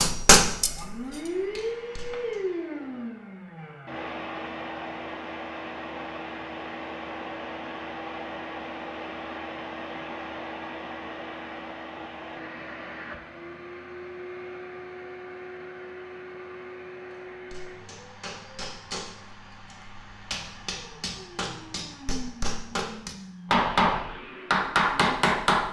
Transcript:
(no speech)